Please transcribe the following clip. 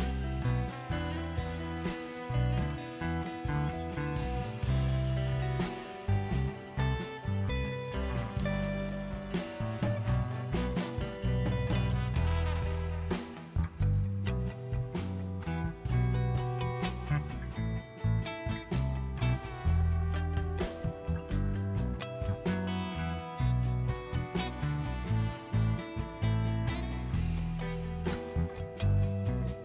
(no speech)